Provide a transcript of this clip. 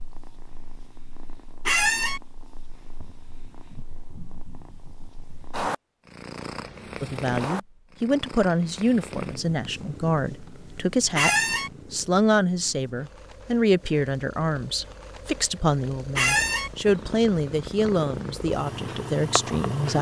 With value, he went to put on his uniform as a National Guard, took his hat, slung on his saber, and reappeared under arms, fixed upon the old man, showed plainly that he alone was the object of their extreme anxiety.